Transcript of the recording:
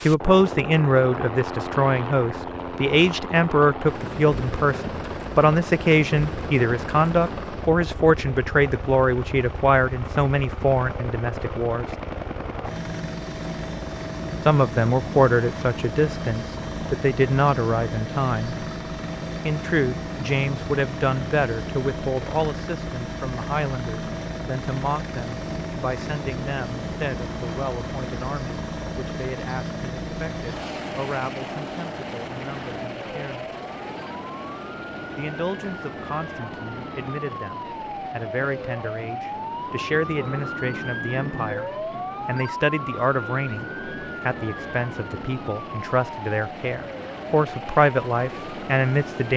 To oppose the inroad of this destroying host, the aged emperor took the field in person, but on this occasion either his conduct or his fortune betrayed the glory which he had acquired in so many foreign and domestic wars. Some of them were quartered at such a distance that they did not arrive in time. In truth, James would have done better to withhold all assistance from the Highlanders than to mock them by sending them instead of the well-appointed army which they had asked and expected, a rabble contemptible in number and appearance. The indulgence of Constantine admitted them, at a very tender age, to share the administration of the empire, and they studied the art of reigning, at the expense of the people entrusted to their care, course of private life, and amidst the